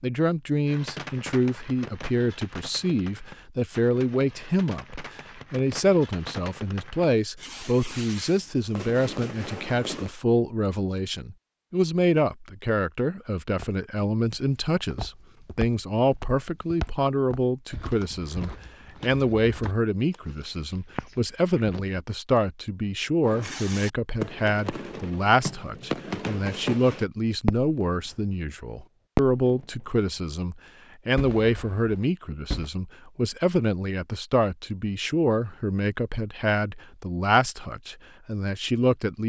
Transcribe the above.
The dreamt dreams, in truth, he appeared to perceive, that fairly waked him up, and he settled himself in his place, both to resist his embarrassment and to catch the full revelation. It was made up, the character, of definite elements and touches, things all perfectly ponderable to criticism, and the way for her to meet criticism was evidently at the start to be sure her make-up had the last touch, and that she looked at least no worse than usual. To criticism, and the way for her to meet criticism was evidently at the start to be sure her make-up had the last touch, and that she looked at least